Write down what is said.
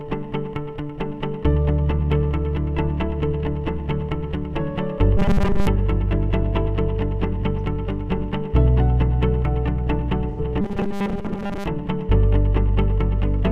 (no speech)